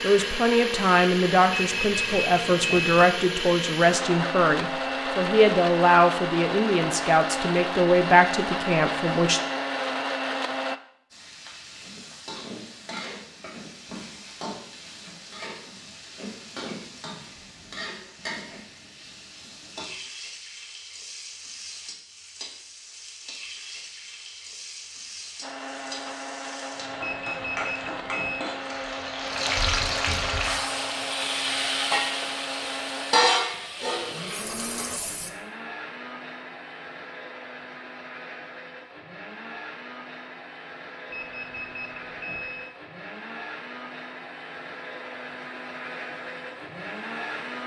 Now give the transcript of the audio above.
There was plenty of time, and the doctor's principal efforts were directed towards arresting Hurry, for he had to allow for the Indian scouts to make their way back to the camp from which